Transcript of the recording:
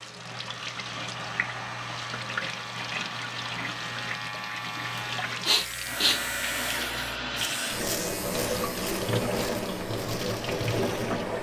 (no speech)